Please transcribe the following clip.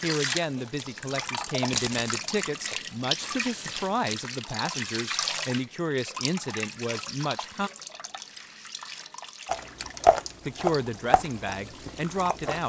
Here again, the busy collectors came and demanded tickets, much to the surprise of the passengers, and the curious incident was secured the dressing bag and dropped it out.